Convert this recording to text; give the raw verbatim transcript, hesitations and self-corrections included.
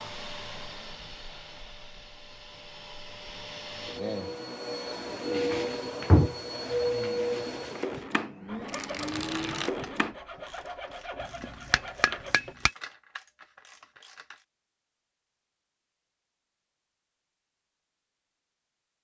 Yeah.